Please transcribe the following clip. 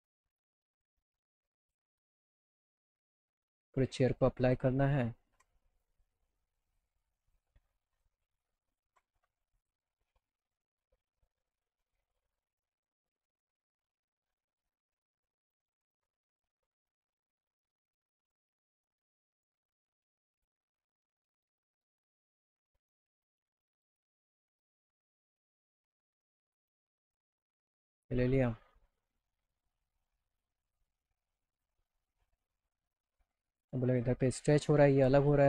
पूरे चेयर को अप्लाई करना है। ले लिया। बोला इधर पे स्ट्रेच हो रहा है, ये अलग हो रहा है।